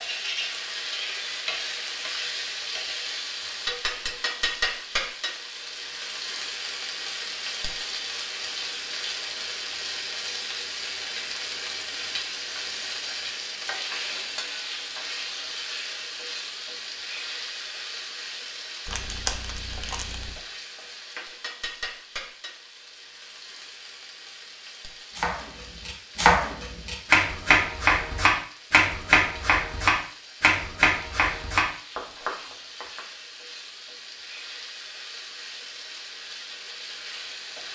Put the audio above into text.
(no speech)